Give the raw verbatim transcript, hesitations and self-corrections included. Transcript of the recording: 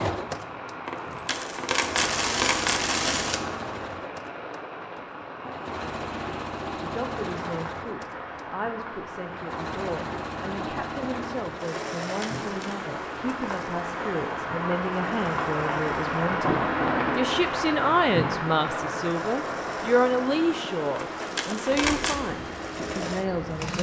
The doctor was named Cook, I was put safely at the door, and the captain himself went from one to another, keeping up our spirits and lending a hand wherever it was wanted. "Your ship's in irons, Master Silver. You're on a lee shore, and so you'll find," took his nails on his